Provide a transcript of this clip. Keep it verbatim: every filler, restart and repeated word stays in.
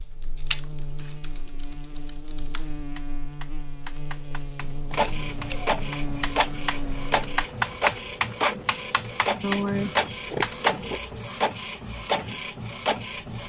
No worries.